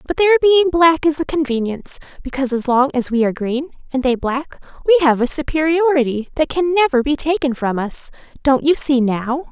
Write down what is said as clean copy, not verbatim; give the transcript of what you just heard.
But their being black is a convenience, because as long as we are green and they black, we have a superiority that can never be taken from us. Don't you see now?